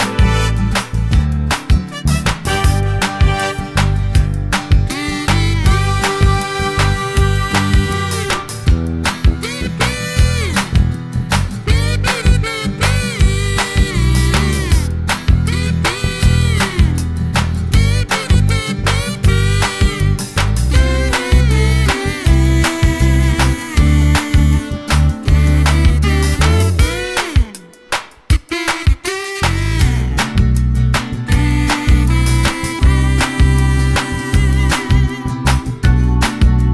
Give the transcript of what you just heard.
(no speech)